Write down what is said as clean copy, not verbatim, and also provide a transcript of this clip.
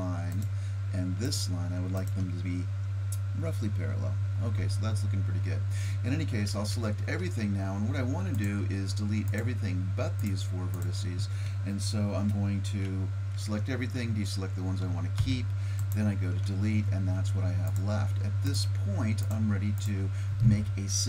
line and this line, I would like them to be roughly parallel. Okay, so that's looking pretty good. In any case, I'll select everything now, and what I want to do is delete everything but these 4 vertices, and so I'm going to select everything, deselect the ones I want to keep, then I go to delete, and that's what I have left. At this point, I'm ready to make a